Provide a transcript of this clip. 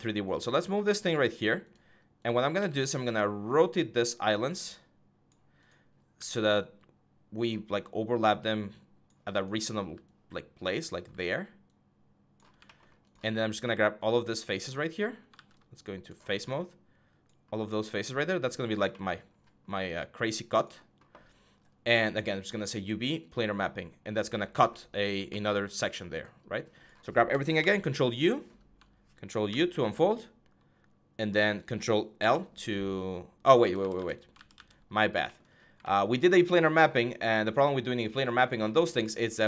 3D world. So let's move this thing right here. And what I'm going to do is I'm going to rotate this islands so that we like overlap them at a reasonable like place, like there. And then I'm just going to grab all of these faces right here. Let's go into face mode. All of those faces right there. That's going to be like my crazy cut. And again, I'm just going to say UV planar mapping. And that's going to cut another section there, right? So grab everything again, Control U to unfold. And then Control L to... Oh, wait. My bad. We did a planar mapping. And the problem with doing a planar mapping on those things is that